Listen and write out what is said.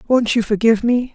Won't you forgive me?